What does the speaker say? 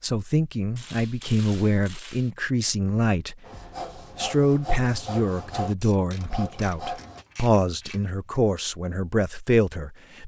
So thinking, I became aware of increasing light, strode past Yorick to the door and peeped out. Paused in her course when her breath failed her,